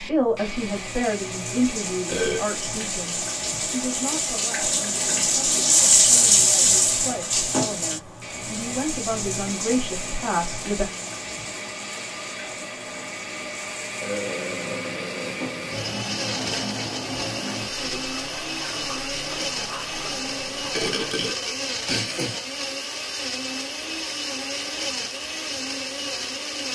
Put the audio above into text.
Ill as he had fared in his interview with the Archdeacon, he was not the less under the touch of his Eleanor, and he went about his ungracious task with a